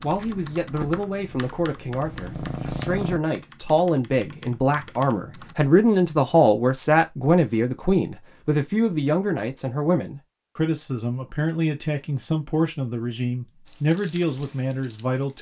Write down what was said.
While he was yet but a little way from the court of King Arthur, a stranger knight, tall and big, in black armour, had ridden into the hall where sat Guinevere the Queen, with a few of the younger knights and her women. Criticism, apparently attacking some portion of the regime, never deals with matters vital to